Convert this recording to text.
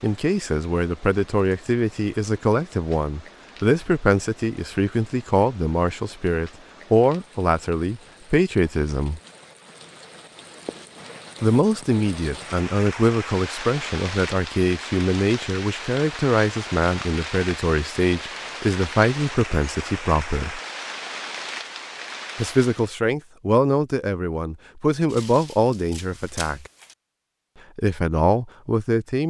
In cases where the predatory activity is a collective one, this propensity is frequently called the martial spirit, or, latterly, patriotism. The most immediate and unequivocal expression of that archaic human nature which characterizes man in the predatory stage is the fighting propensity proper. His physical strength, well known to everyone, puts him above all danger of attack. If at all, with the taming